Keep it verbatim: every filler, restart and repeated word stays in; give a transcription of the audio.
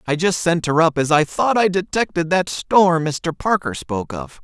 I just sent her up as I thought I detected that storm Mister Parker spoke of.